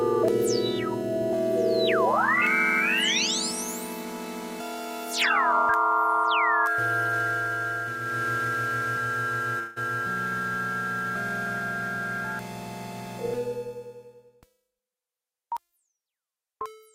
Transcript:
(no speech)